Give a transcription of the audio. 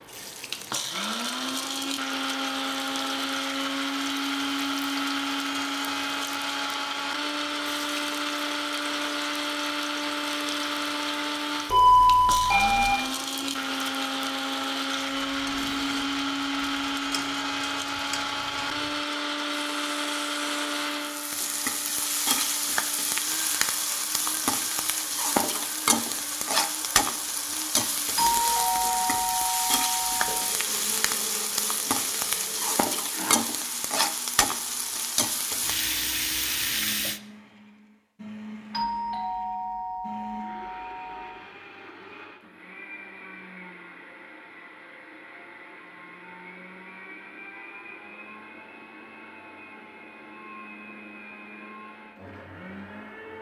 (no speech)